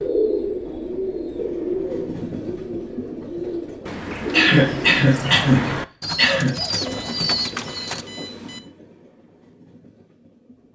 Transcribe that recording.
(no speech)